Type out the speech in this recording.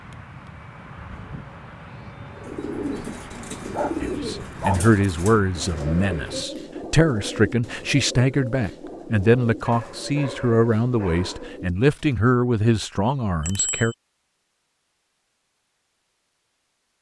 and heard his words of menace. Terror-stricken, she staggered back, and then Lecoq seized her around the waist and, lifting her with his strong arms, carried